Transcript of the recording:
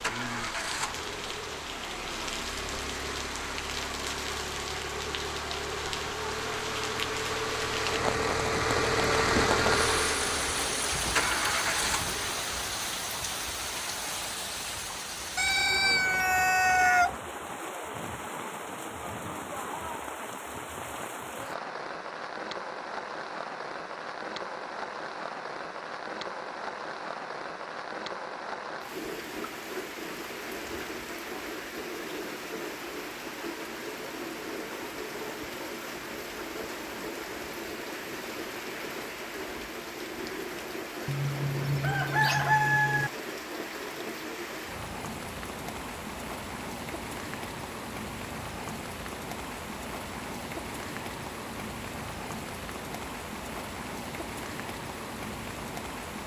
(no speech)